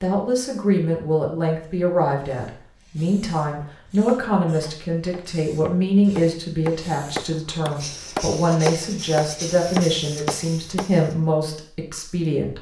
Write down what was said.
Doubtless agreement will at length be arrived at. Meantime, no economist can dictate what meaning is to be attached to the term, but one may suggest the definition that seems to him most expedient.